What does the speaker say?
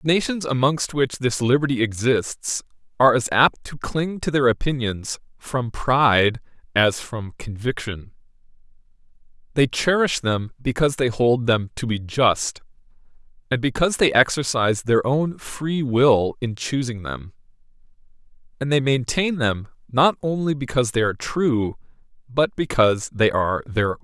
Nations amongst which this liberty exists are as apt to cling to their opinions from pride as from conviction. They cherish them because they hold them to be just, and because they exercise their own free will in choosing them. And they maintain them not only because they are true, but because they are their